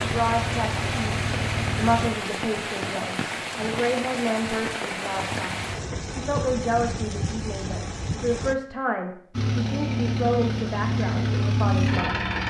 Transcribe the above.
broad flat teeth, the muscles of the face were red, and the gray-haired man burst into loud laughter. He felt no jealousy this evening, but for the first time, he seemed to be thrown into the background in her father's mind.